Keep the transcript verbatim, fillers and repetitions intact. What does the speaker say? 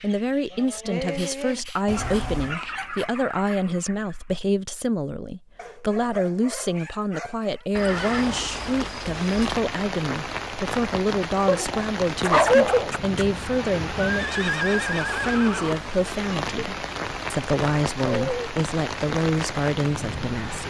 In the very instant of his first eye's opening, the other eye in his mouth behaved similarly, the latter loosing upon the quiet air one shriek of mental agony, before the little dog scrambled to his feet and gave further employment to his voice in a frenzy of profanity. Of the wise world is like the rose gardens of Damascus.